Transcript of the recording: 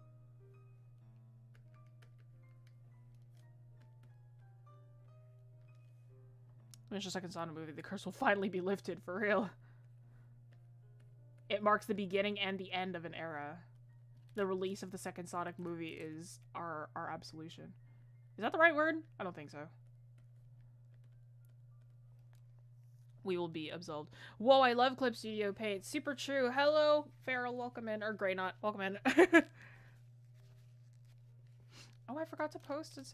Finish the second Sonic movie, the curse will finally be lifted, for real. It marks the beginning and the end of an era. The release of the second Sonic movie is our absolution. Is that the right word? I don't think so. We will be absolved. Whoa, I love Clip Studio Paint. Super true. Hello, Farrell. Welcome in. Or Greynot. Welcome in. Oh, I forgot to post it.